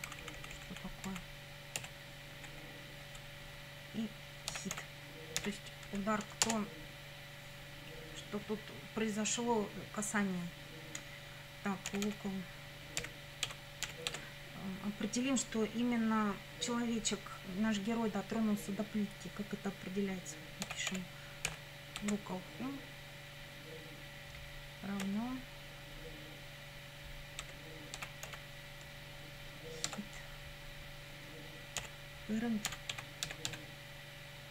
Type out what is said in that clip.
Что такое? И хит. То есть удар кто? Что тут произошло касание. Так, луком. Определим, что именно человечек, наш герой, дотронулся до плитки. Как это определяется? Напишем. Лукалху равно хит.